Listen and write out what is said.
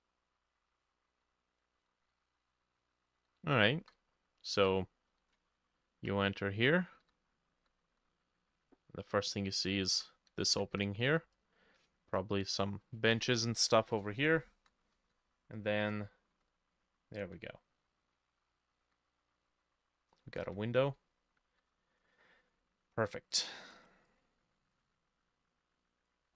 All right, so you enter here. The first thing you see is this opening here. Probably some benches and stuff over here. And then, there we go. We got a window. Perfect.